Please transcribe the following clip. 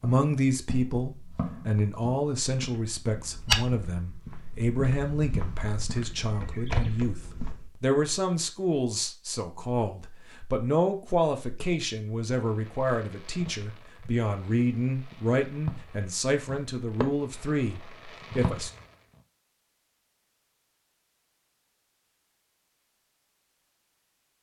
Among these people, and in all essential respects one of them, Abraham Lincoln passed his childhood and youth. There were some schools, so-called, but no qualification was ever required of a teacher beyond reading, writing, and ciphering to the Rule of 3.